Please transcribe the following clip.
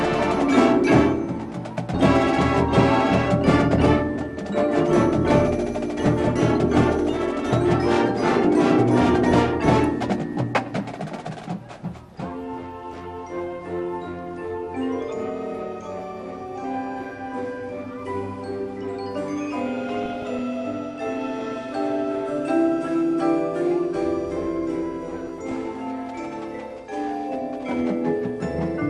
(no speech)